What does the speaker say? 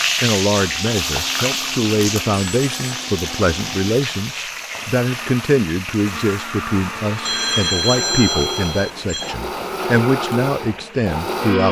in a large measure, helped to lay the foundation for the pleasant relations that have continued to exist between us and the white people in that section, and which now extend throughout